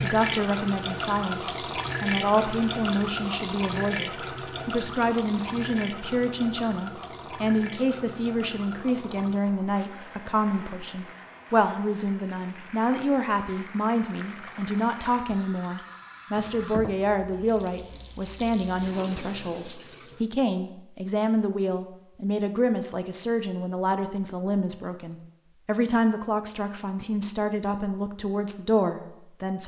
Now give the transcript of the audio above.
The doctor recommended silence, and that all painful emotions should be avoided. He prescribed an infusion of pure cinchona, and in case the fever should increase again during the night, a calming potion. "Well," resumed the nun, "now that you are happy, mind me, and do not talk any more." Master Bourgaillard, the wheelwright, was standing on his own threshold. He came, examined the wheel, and made a grimace like a surgeon when the latter thinks a limb is broken. Every time the clock struck Fantine started up and looked towards the door, then